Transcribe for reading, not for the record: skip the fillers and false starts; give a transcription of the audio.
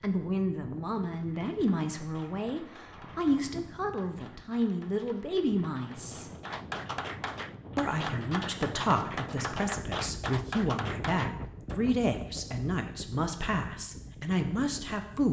And when the mamma and daddy mice were away, I used to cuddle the tiny little baby mice. Before I can reach the top of this precipice with you on my back, 3 days and nights must pass, and I must have food